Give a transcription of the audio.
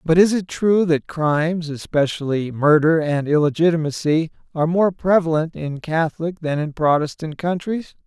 But is it true that crimes, especially murder and illegitimacy, are more prevalent in Catholic than in Protestant countries?